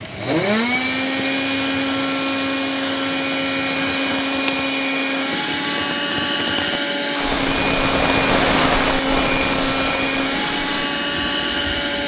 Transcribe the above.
(no speech)